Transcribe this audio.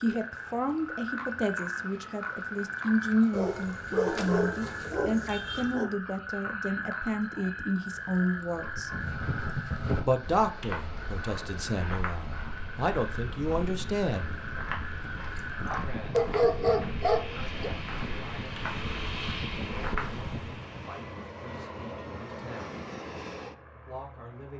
He had formed a hypothesis which had at least ingenuity for a motive, and I cannot do better than append it in his own words. But doctor, protested Samuel, I don't think you understand. Fight for free speech in this town. Flock are living